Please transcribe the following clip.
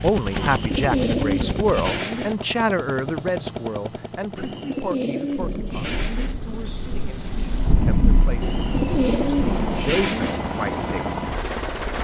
Only Happy Jack the Gray Squirrel, and Chatterer the Red Squirrel, and Prickly Porky the Porcupine, who were sitting in peace, kept their places. They felt quite safe.